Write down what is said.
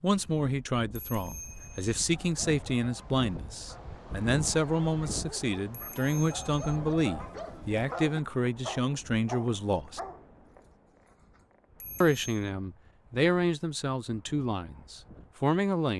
Once more he tried the throng, as if seeking safety in his blindness, and then several moments succeeded, during which Duncan believed the active and courageous young stranger was lost. Nourishing them, they arranged themselves in 2 lines, forming a lane